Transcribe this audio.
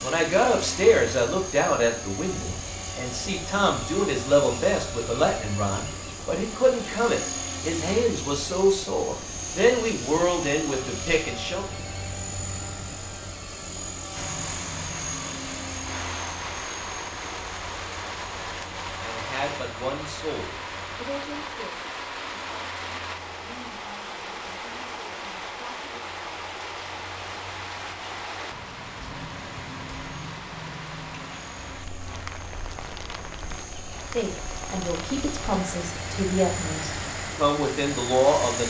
When I got upstairs, I looked out at the window and see Tom doing his level best with the lightning rod, but he couldn't cut it. His hands was so sore. Then we whirled in with the pick and shovel. And had but one soul. Faith, and will keep its promises to the utmost. Come within the law of the